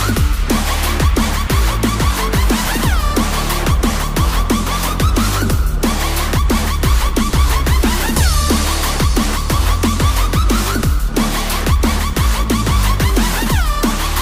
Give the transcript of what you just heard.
(no speech)